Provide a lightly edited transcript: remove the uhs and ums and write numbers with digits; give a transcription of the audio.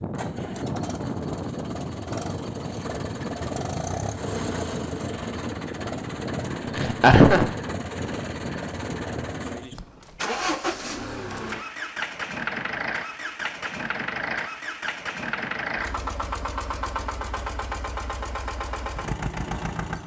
(no speech)